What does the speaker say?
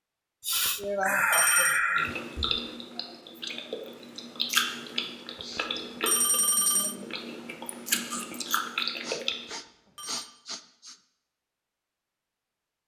(no speech)